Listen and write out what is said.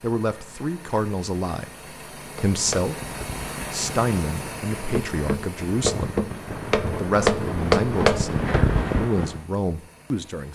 there were left 3 cardinals alive: himself, Steinman, and the Patriarch of Jerusalem. The rest were mangled in ruins of Rome. During